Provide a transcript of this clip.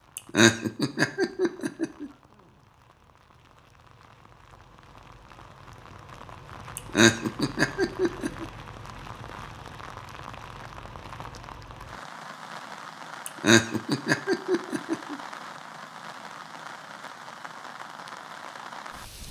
(no speech)